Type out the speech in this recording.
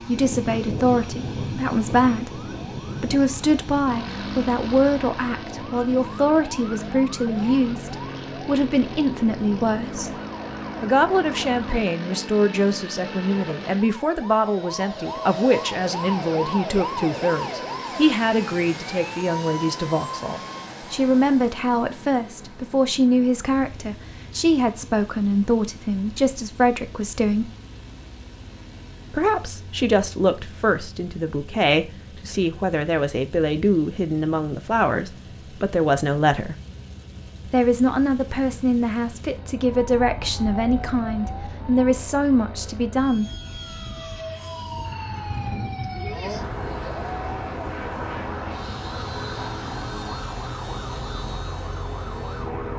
You disobeyed authority. That was bad. But to have stood by without word or act while the authority was brutally used would have been infinitely worse. A goblet of champagne restored Joseph's equanimity, and before the bottle was emptied, of which, as an invalid, he took 2/3, he had agreed to take the young ladies to Vauxhall. She remembered how at first, before she knew his character, she had spoken and thought of him just as Frederick was doing. Perhaps she just looked first into the bouquet to see whether there was a billet doux hidden among the flowers, but there was no letter. There is not another person in the house fit to give a direction of any kind, and there is so much to be done.